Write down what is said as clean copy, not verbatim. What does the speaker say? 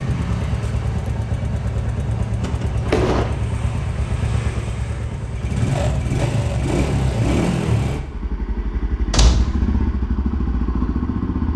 (no speech)